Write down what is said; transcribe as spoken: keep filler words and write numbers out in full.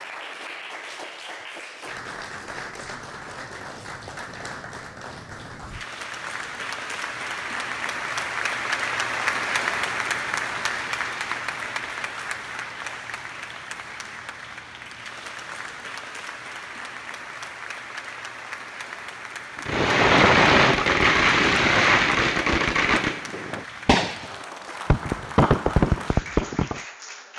(no speech)